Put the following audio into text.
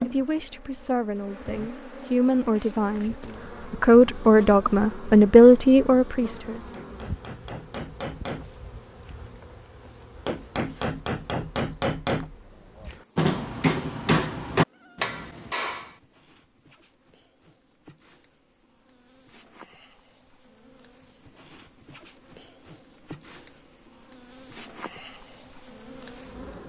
If you wish to preserve an old thing, human or divine, a code or a dogma, a nobility or a priesthood,